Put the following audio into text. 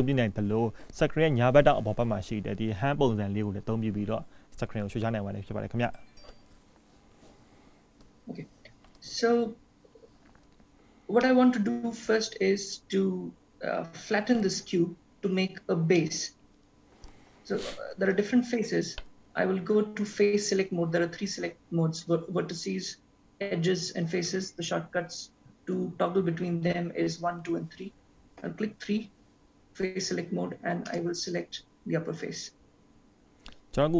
Bina the low, Sacred Yabada of Papa Mashi, that the handballs and live the Tombi Bido, Sacred Shujana when I come out. Okay, so what I want to do first is to flatten this cube to make a base. So there are different faces. I will go to face select mode. There are 3 select modes: vertices, edges, and faces. The shortcuts to toggle between them is 1, 2, and 3. I'll click 3, face select mode, and I will select the upper face. So